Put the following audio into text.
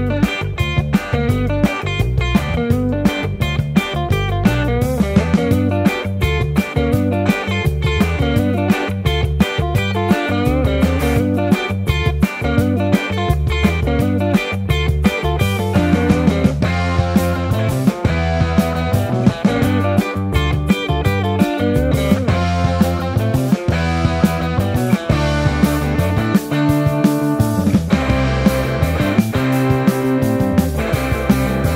(no speech)